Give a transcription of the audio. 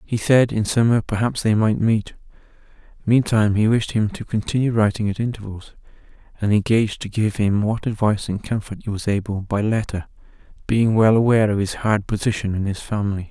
He said in summer perhaps they might meet. Meantime he wished him to continue writing at intervals, and engaged to give him what advice and comfort he was able by letter, being well aware of his hard position in his family.